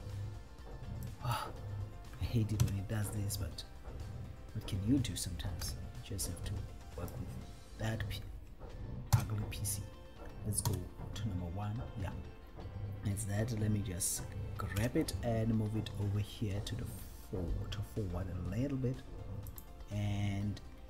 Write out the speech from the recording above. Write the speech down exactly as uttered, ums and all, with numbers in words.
Oh, I hate it when it does this, but what can you do sometimes? You just have to work with that ugly P C. Let's go to number one. Yeah, it's that. Let me just grab it and move it over here to the forward, to forward a little bit, and